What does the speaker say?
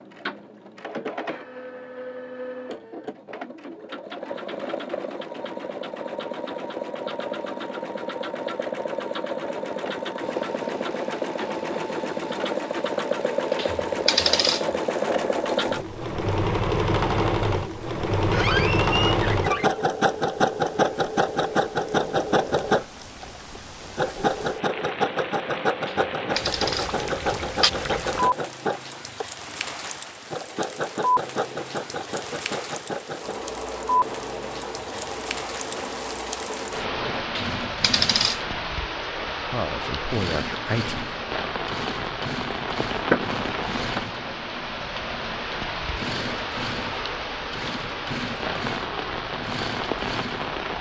Cars are pulling out to 80.